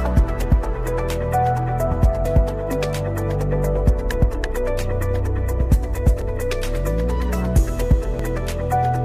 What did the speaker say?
(no speech)